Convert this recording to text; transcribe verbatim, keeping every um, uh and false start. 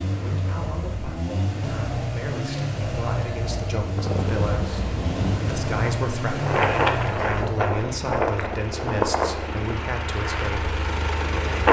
Now on the platform, now barely standing upright against the jolts of the billows, the skies were threatening. The ground lay inside those dense mists, and we had to escape.